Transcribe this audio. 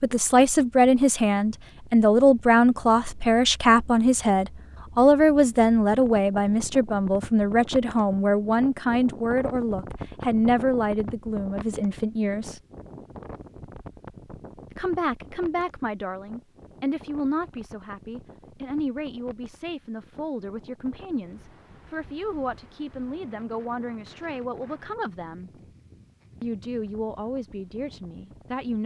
With the slice of bread in his hand, and the little brown cloth parish cap on his head, Oliver was then led away by Mr. Bumble from the wretched home where one kind word or look had never lighted the gloom of his infant years. Come back, my darling, and if you will not be so happy, at any rate you will be safe in the fold or with your companions, for if you who ought to keep and lead them go wandering astray, what will become of them? You will always be dear to me, that you know.